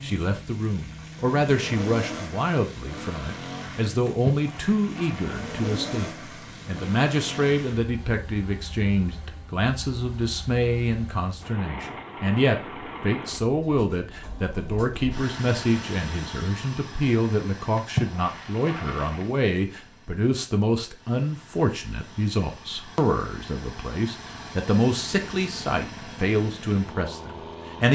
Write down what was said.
She left the room, or rather she rushed wildly from it, as though only too eager to escape, and the magistrate and the detective exchanged glances of dismay and consternation. And yet fate so willed it that the doorkeeper's message and his urgent appeal that Lecoq should not loiter on the way produced the most unfortunate results. Horrors of the place, that the most sickly sight fails to impress them, and